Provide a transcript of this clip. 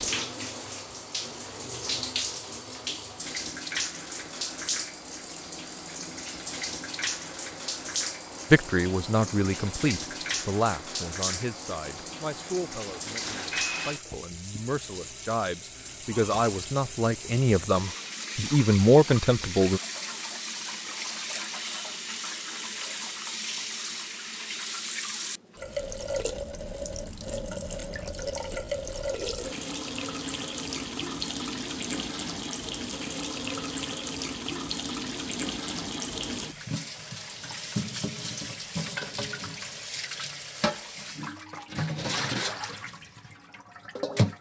Victory was not really complete. The laugh was on his side. My schoolfellows met me with spiteful and merciless jibes, because I was not like any of them, and even more contemptible than